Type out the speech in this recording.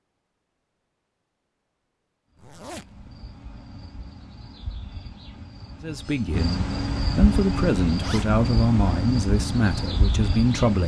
Let us begin, and for the present put out of our minds this matter which has been troubling